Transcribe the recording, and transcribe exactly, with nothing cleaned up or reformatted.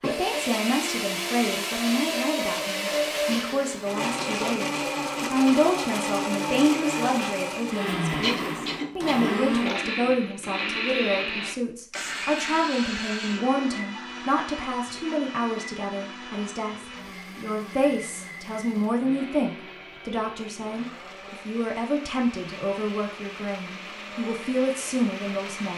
I fancy I must have been afraid of what I might write about him in the course of the last two days, if I indulged myself in the dangerous luxury of opening his pages. Thinking that Midwinter was devoting himself to literary pursuits, our traveling companion warned him not to pass too many hours together at his desk. "Your face tells me more than you think," the doctor said. "If you are ever tempted to overwork your brain, you will feel it sooner than most men."